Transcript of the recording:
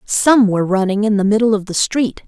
Some were running in the middle of the street.